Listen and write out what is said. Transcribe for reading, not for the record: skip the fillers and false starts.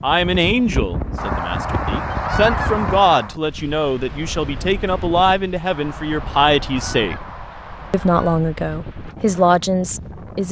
"I am an angel," said the Master Thief, "sent from God to let you know that you shall be taken up alive into heaven for your piety's sake." If not long ago, his lodgings